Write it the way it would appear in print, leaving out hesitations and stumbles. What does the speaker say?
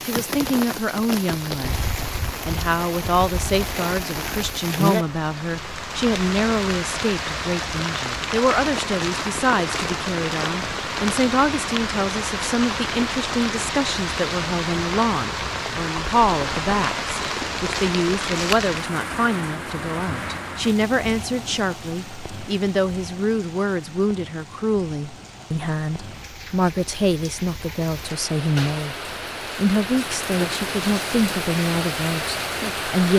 She was thinking of her own young life, and how, with all the safeguards of a Christian home about her, she had narrowly escaped great danger. There were other studies besides to be carried on, and St. Augustine tells us of some of the interesting discussions that were held on the lawn, or in the hall of the baths, which they used when the weather was not fine enough to go out. She never answered sharply, even though his rude words wounded her cruelly. In hand, Margaret Hale is not the girl to say him no. In her weak state she could not think of any other words, and